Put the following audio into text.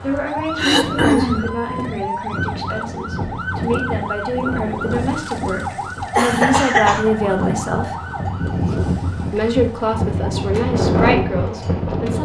There were arrangements for those who could not incur the current expenses to meet them by doing part of the domestic work, and of these I gladly availed myself. The measured cloth with us were nice, bright girls, and some